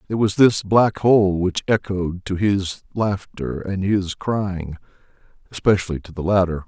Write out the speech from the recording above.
It was this black hole which echoed to his laughter and his crying, especially to the latter.